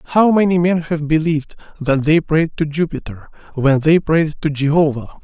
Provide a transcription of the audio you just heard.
How many men have believed that they prayed to Jupiter when they prayed to Jehovah?